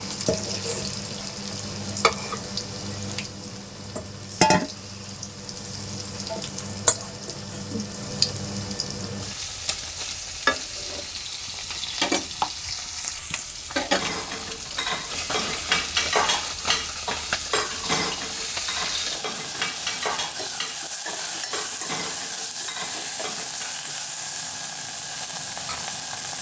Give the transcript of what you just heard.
(no speech)